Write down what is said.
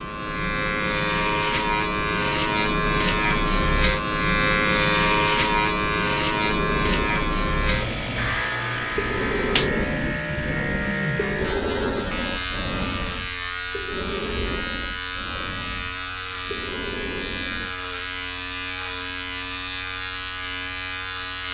(no speech)